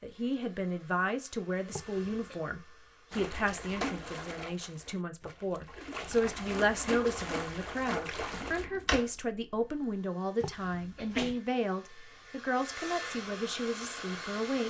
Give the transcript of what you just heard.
that he had been advised to wear the school uniform. He had passed the entrance examinations 2 months before, so as to be less noticeable in the crowd. Turned her face toward the open window all the time, and being veiled, the girls could not see whether she was asleep or awake.